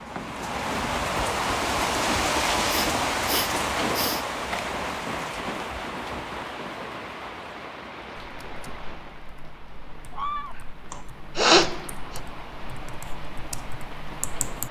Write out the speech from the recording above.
(no speech)